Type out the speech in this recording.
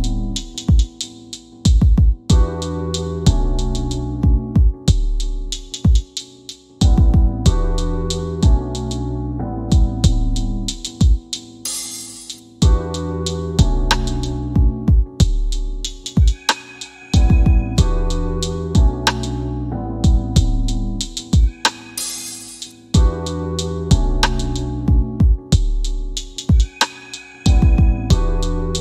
(no speech)